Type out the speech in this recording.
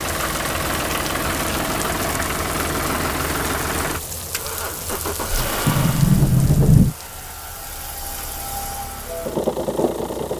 (no speech)